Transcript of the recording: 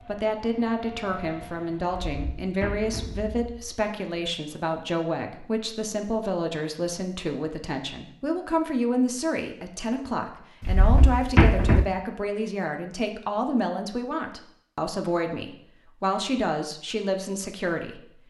But that did not deter him from indulging in various vivid speculations about Joe Wegg, which the simple villagers listened to with attention. "We will come for you in the surrey at 10 o'clock, and all drive together to the back of Brayley's yard and take all the melons we want. House avoid me. While she does, she lives in security.